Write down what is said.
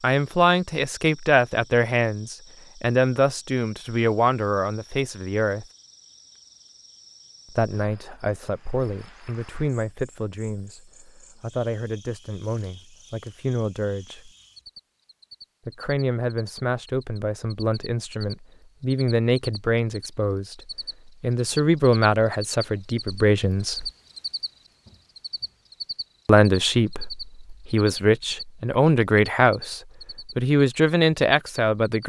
I am flying to escape death at their hands, and am thus doomed to be a wanderer on the face of the earth. That night I slept poorly, and between my fitful dreams, I thought I heard a distant moaning, like a funeral dirge. The cranium had been smashed open by some blunt instrument, leaving the naked brains exposed, and the cerebral matter had suffered deep abrasions. Land of sheep. He was rich and owned a great house, but he was driven into exile by the